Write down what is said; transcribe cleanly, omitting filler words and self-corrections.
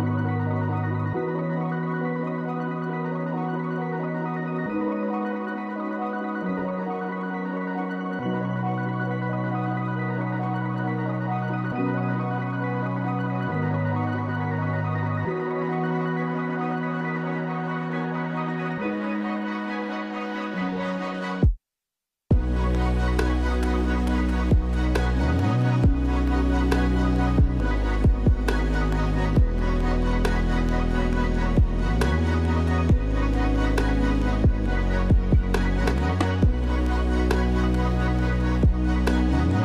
(no speech)